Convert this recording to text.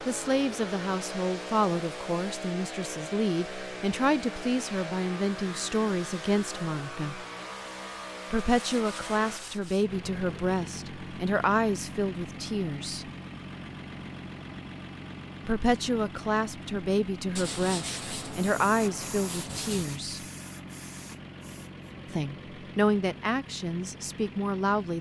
The slaves of the household followed, of course, their mistress's lead and tried to please her by inventing stories against Monica. Perpetua clasped her baby to her breast, and her eyes filled with tears. Perpetua clasped her baby to her breast, and her eyes filled with tears. Knowing that actions speak more loudly